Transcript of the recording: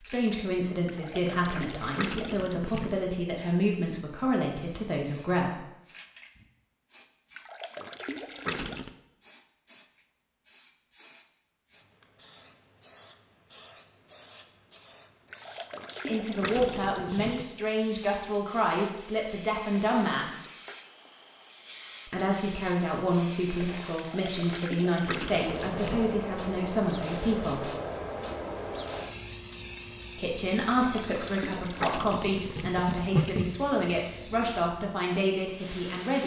Strange coincidences did happen at times, yet there was a possibility that her movements were correlated to those of Grell. Into the water, with many strange guttural cries, slipped the deaf and dumb man. And as he carried out 1 or 2 political missions for the United States, I suppose he's had to know some of those people. Kitchen asked the cook for a cup of hot coffee, and after hastily swallowing it, rushed off to find David, Hippie and Reggie